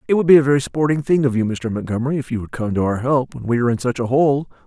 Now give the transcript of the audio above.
It would be a very sporting thing of you, Mr. Montgomery, if you would come to our help when we are in such a hole.